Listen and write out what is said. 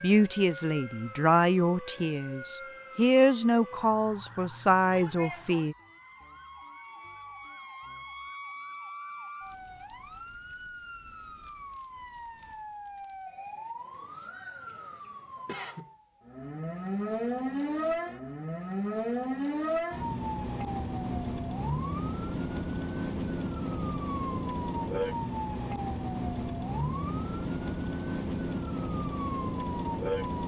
Beauteous lady, dry your tears. Here's no cause for sighs or fear.